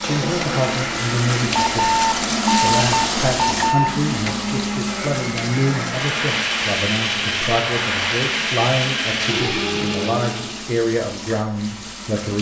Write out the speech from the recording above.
It was difficulty in removing the ships. The last patch of country in its district flooded by new and other ships that announced the progress of a great flying exhibition in the large area of ground left to